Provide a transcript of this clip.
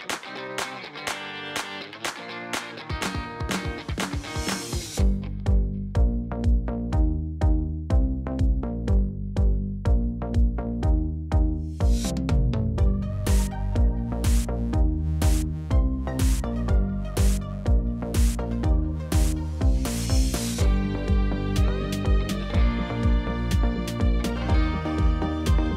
(no speech)